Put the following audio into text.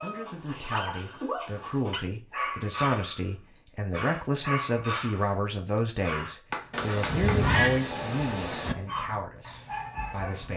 Under the brutality, the cruelty, the dishonesty, and the recklessness of the sea robbers of those days, they were nearly always meanness and cowardice by the Spaniards.